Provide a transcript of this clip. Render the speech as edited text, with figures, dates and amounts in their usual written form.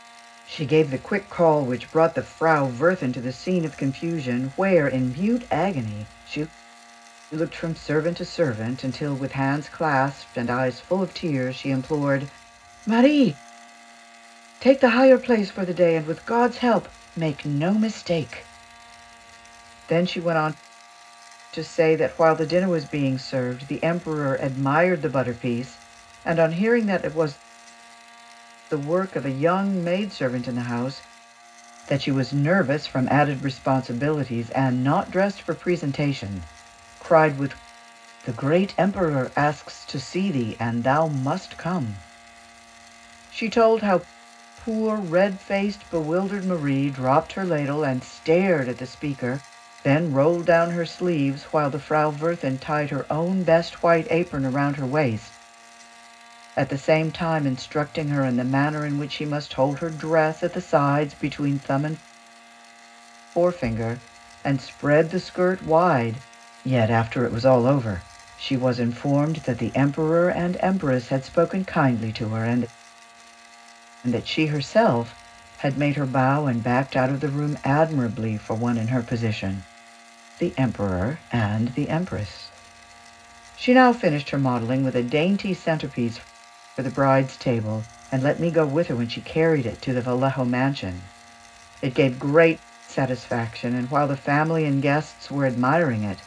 She gave the quick call which brought the Frau Wirthin to the scene of confusion, where, in mute agony, she looked from servant to servant until, with hands clasped and eyes full of tears, she implored, "Marie, take the higher place for the day, and with God's help, make no mistake." Then she went on to say that while the dinner was being served, the Emperor admired the butter piece, and on hearing that it was the work of a young maidservant in the house, that she was nervous from added responsibilities and not dressed for presentation, cried with, "The great Emperor asks to see thee, and thou must come." She told how poor, red-faced, bewildered Marie dropped her ladle and stared at the speaker, then rolled down her sleeves while the Frau Wirthin tied her own best white apron around her waist, at the same time instructing her in the manner in which she must hold her dress at the sides between thumb and forefinger, and spread the skirt wide. Yet after it was all over, she was informed that the Emperor and Empress had spoken kindly to her, and that she herself had made her bow and backed out of the room admirably for one in her position, the Emperor and the Empress. She now finished her modeling with a dainty centerpiece for the bride's table, and let me go with her when she carried it to the Vallejo mansion. It gave great satisfaction, and while the family and guests were admiring it,